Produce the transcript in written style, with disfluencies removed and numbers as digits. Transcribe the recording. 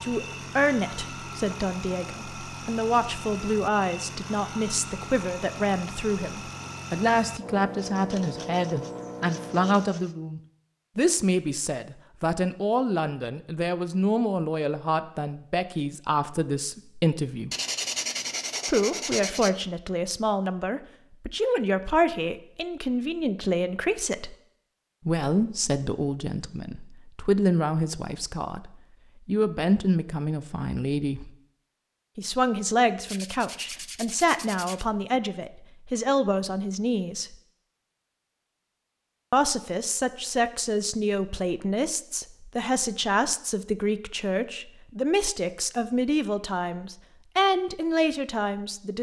"To earn it," said Don Diego, and the watchful blue eyes did not miss the quiver that ran through him. At last he clapped his hat on his head and flung out of the room. This may be said, that in all London there was no more loyal heart than Becky's after this interview. True, we are fortunately a small number, but you and your party inconveniently increase it. Well, said the old gentleman, twiddling round his wife's card, you are bent on becoming a fine lady. He swung his legs from the couch, and sat now upon the edge of it, his elbows on his knees. Philosophists, such sects as Neoplatonists, the Hesychasts of the Greek Church, the mystics of medieval times, and, in later times, the